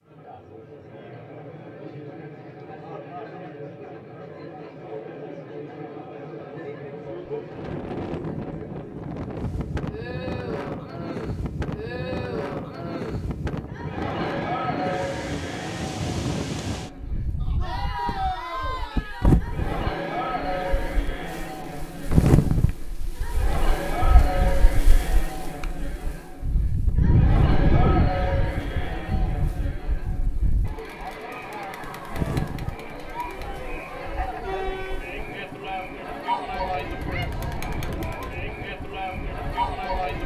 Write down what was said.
(no speech)